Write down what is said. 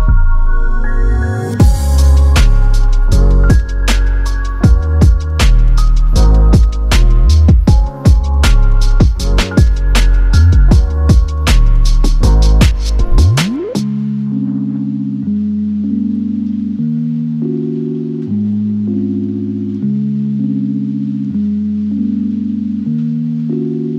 (no speech)